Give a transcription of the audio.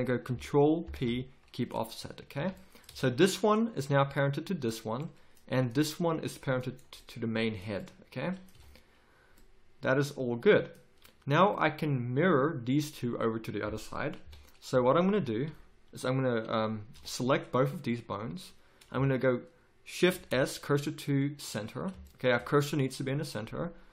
go Control P, keep offset, okay? So this one is now parented to this one, and this one is parented to the main head, okay? That is all good. Now I can mirror these two over to the other side. So what I'm going to do is I'm going to select both of these bones. I'm going to go Shift S, cursor to center. Okay, our cursor needs to be in the center.